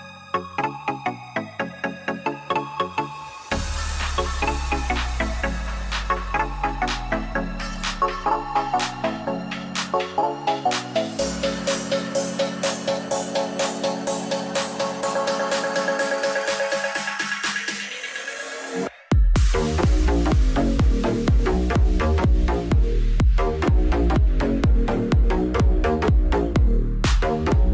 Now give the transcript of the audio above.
(no speech)